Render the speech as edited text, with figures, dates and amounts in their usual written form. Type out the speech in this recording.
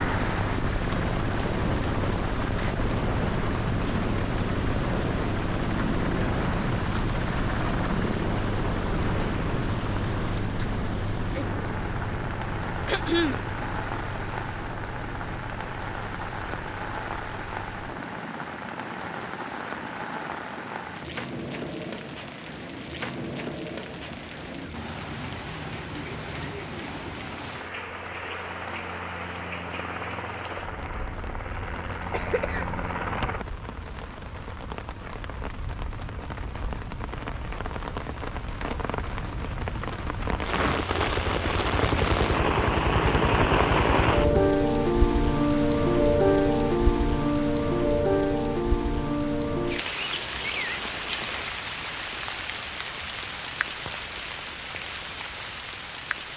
(no speech)